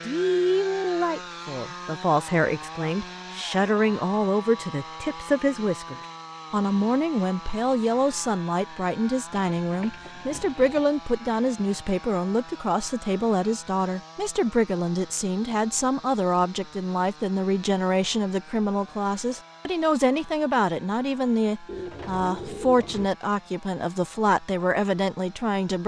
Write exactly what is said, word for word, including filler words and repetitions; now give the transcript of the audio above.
"Delightful!" the False Hare exclaimed, shuddering all over to the tips of his whiskers. On a morning when pale yellow sunlight brightened his dining room, Mister Briggerland put down his newspaper and looked across the table at his daughter. Mister Briggerland, it seemed, had some other object in life than the regeneration of the criminal classes. Nobody knows anything about it, not even the uh, fortunate occupant of the flat they were evidently trying to